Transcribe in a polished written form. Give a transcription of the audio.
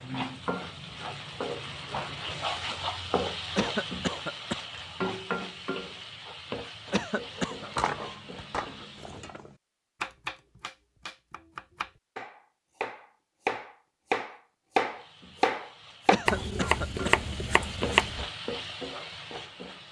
(no speech)